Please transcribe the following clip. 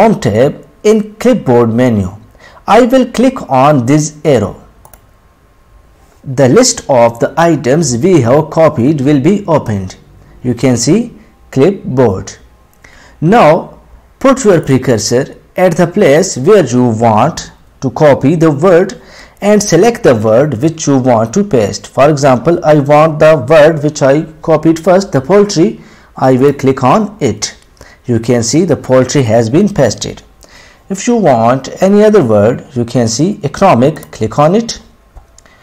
on tab in clipboard menu. I will click on this arrow. The list of the items we have copied will be opened. You can see clipboard. Now put your precursor at the place where you want to copy the word and select the word which you want to paste. For example, I want the word which I copied first, the poultry. I will click on it. You can see the poultry has been pasted. If you want any other word, you can see economic, click on it.